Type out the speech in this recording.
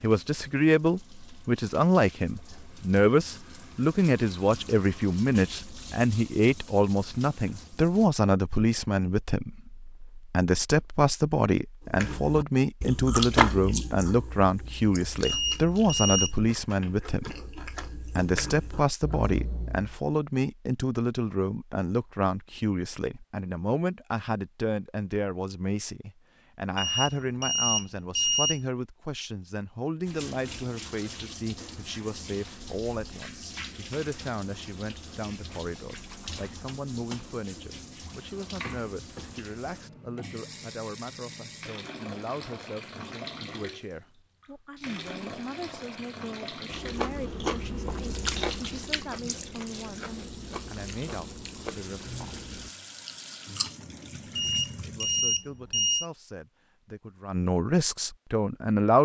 He was disagreeable, which is unlike him, nervous, looking at his watch every few minutes, and he ate almost nothing. There was another policeman with him, and they stepped past the body and followed me into the little room and looked round curiously. There was another policeman with him, and they stepped past the body and followed me into the little room and looked round curiously. And in a moment I had it turned, and there was Maisie, and I had her in my arms and was flooding her with questions, then holding the light to her face to see if she was safe all at once. We heard a sound as she went down the corridor, like someone moving furniture. But she was not nervous. She relaxed a little at our matter-of-fact tone and allowed herself to sink into a chair. Well, anyway, Mother says no girl should marry before she's 8, and she says that means 21, and I made out the reply. It was Sir Gilbert himself said they could run no risks, tone, and allowed